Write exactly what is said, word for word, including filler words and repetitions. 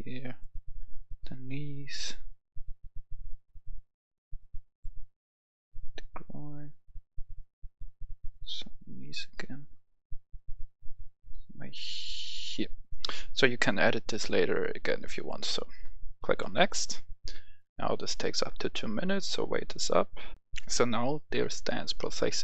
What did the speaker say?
here, the knees, the groin, some knees again, my hip. So you can edit this later again if you want. So click on next. Now this takes up to two minutes, so wait this up. So now there stands prosthesis